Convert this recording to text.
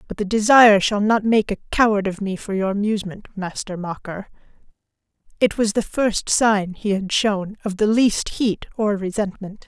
But the desire shall not make a coward of me for your amusement, Master Mocker. It was the first sign he had shown of the least heat or resentment.